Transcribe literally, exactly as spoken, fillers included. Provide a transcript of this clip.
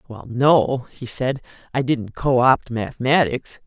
"Well, no," he said, "I didn't co-opt mathematics.